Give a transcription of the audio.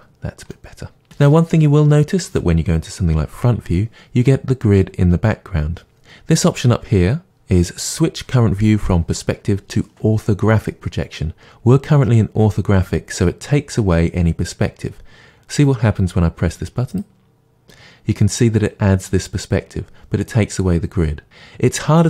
That's a bit better. Now, one thing you will notice that when you go into something like front view, you get the grid in the background. This option up here is switch current view from perspective to orthographic projection. We're currently in orthographic, so it takes away any perspective. See what happens when I press this button? You can see that it adds this perspective, but it takes away the grid. It's harder